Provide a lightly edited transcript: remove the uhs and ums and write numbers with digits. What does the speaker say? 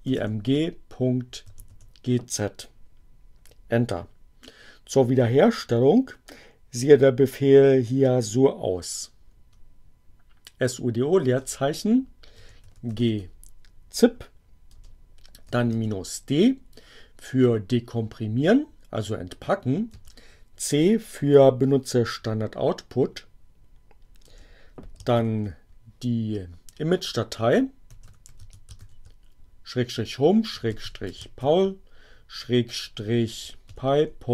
img.gz. Enter. Zur Wiederherstellung sieht der Befehl hier so aus. sudo Leerzeichen gzip, dann -d für dekomprimieren, also entpacken, C für benutze Standard Output, dann die Image-Datei /home/paul/pi